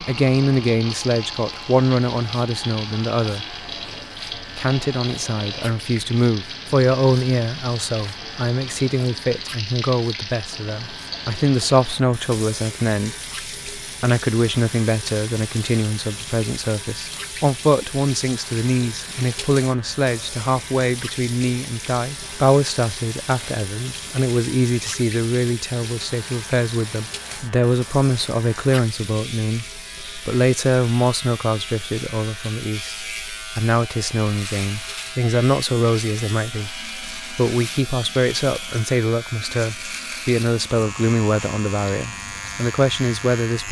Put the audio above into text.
Again and again the sledge got one runner on harder snow than the other, canted on its side and refused to move. For your own ear also, I am exceedingly fit and can go with the best of them. I think the soft snow trouble is at an end, and I could wish nothing better than a continuance of the present surface. On foot one sinks to the knees, and if pulling on a sledge to halfway between knee and thigh. Bowers started after Evans, and it was easy to see the really terrible state of affairs with them. There was a promise of a clearance about noon, but later more snow clouds drifted over from the east, and now it is snowing again. Things are not so rosy as they might be, but we keep our spirits up and say the luck must turn, be another spell of gloomy weather on the barrier, and the question is whether this